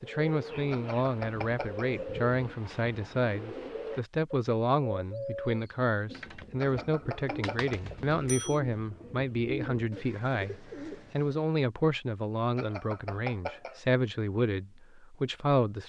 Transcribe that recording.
The train was swinging along at a rapid rate, jarring from side to side. The step was a long one between the cars, and there was no protecting grating. The mountain before him might be 800 feet high, and was only a portion of a long, unbroken range, savagely wooded, which followed the